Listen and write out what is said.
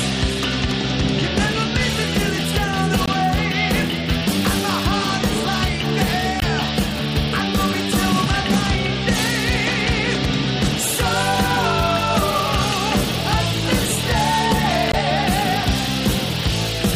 (no speech)